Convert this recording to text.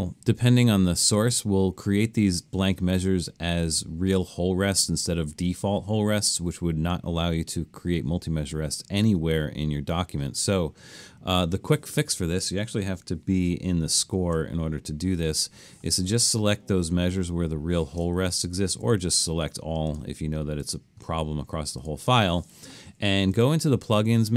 Depending on the source, we'll create these blank measures as real hole rests instead of default hole rests, which would not allow you to create multi-measure rests anywhere in your document. So the quick fix for this, you actually have to be in the score in order to do this, is to just select those measures where the real hole rests exist, or just select all if you know that it's a problem across the whole file, and go into the plugins